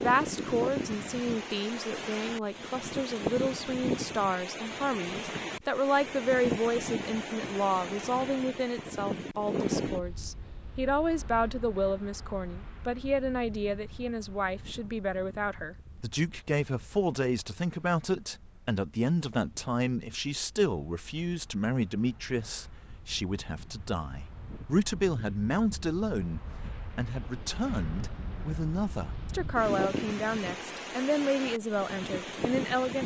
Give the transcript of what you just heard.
vast chords and singing themes that rang like clusters of little swinging stars, and harmonies that were like the very voice of infinite law resolving within itself all discords. He'd always bowed to the will of Miss Corny, but he had an idea that he and his wife should be better without her. The Duke gave her 4 days to think about it, and at the end of that time, if she still refused to marry Demetrius, she would have to die. Rouletabille had mounted alone and had returned with another. Mr. Carlyle came down next, and then Lady Isabel entered, in an elegant